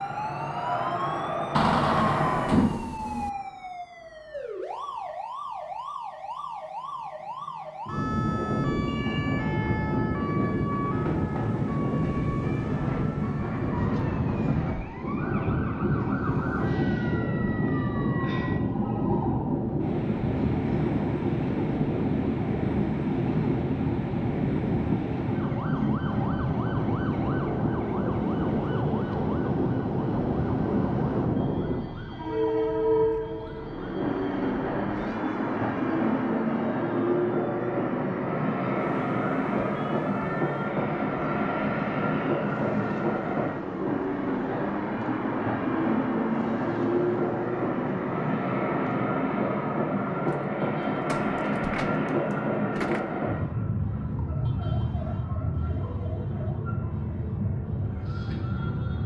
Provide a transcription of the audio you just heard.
(no speech)